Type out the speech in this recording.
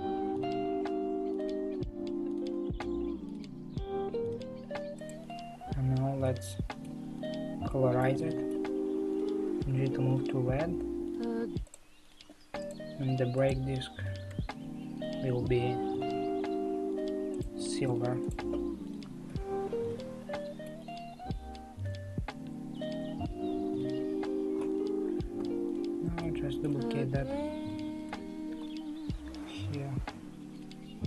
And now let's colorize it. We need to move to red, and the brake disc will be silver. Now just duplicate that here.